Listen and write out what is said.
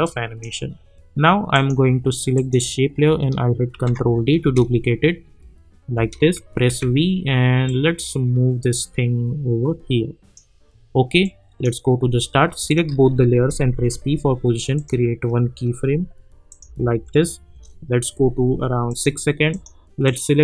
of animation. Now I'm going to select this shape layer and I'll hit Ctrl D to duplicate it like this. Press V and let's move this thing over here. Okay, let's go to the start. Select both the layers and press P for position. Create one keyframe like this. Let's go to around 6 seconds. Let's select